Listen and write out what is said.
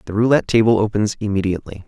The roulette table opens immediately.